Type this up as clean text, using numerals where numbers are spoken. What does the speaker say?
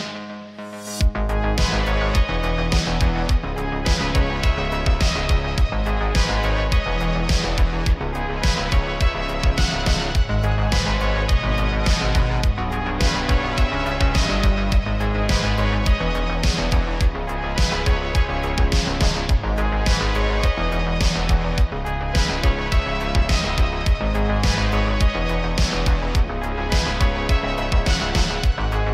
(no speech)